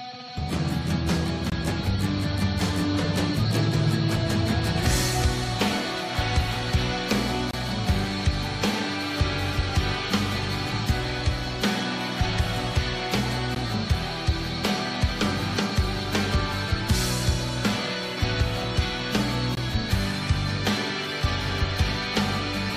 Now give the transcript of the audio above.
(no speech)